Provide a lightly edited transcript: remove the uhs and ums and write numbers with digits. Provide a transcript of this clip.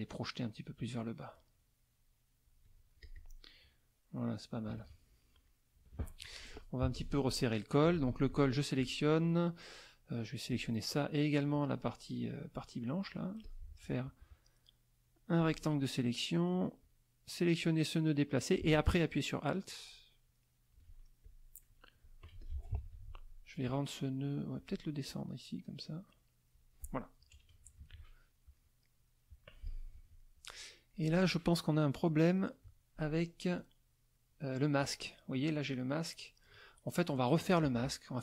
et projeter un petit peu plus vers le bas. Voilà, c'est pas mal. On va un petit peu resserrer le col. Donc le col, je sélectionne. Je vais sélectionner ça et également la partie blanche là. Faire un rectangle de sélection. Sélectionner ce nœud déplacé et après appuyer sur Alt. Je vais rendre ce nœud, on va peut-être le descendre ici comme ça. Voilà. Et là, je pense qu'on a un problème avec le masque. Vous voyez, là j'ai le masque. En fait, on va refaire le masque. On va